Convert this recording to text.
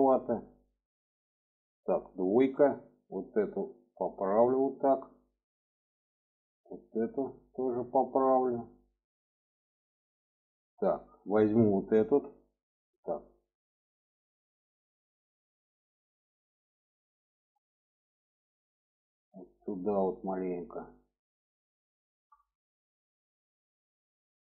Так, двойка. Вот эту поправлю вот так. Вот эту тоже поправлю. Так, возьму вот этот. Так. Вот сюда вот маленько.